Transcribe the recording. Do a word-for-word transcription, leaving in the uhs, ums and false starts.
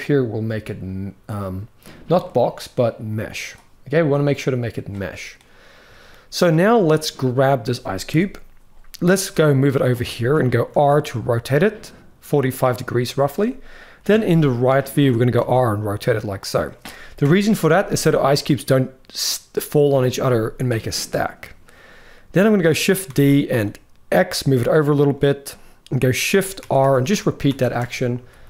here we'll make it um, not box, but mesh. Okay, we want to make sure to make it mesh. So now let's grab this ice cube. Let's go move it over here and go R to rotate it, forty-five degrees roughly. Then in the right view, we're going to go R and rotate it like so. The reason for that is so the ice cubes don't fall on each other and make a stack. Then I'm going to go Shift D and X, move it over a little bit, and go Shift R and just repeat that action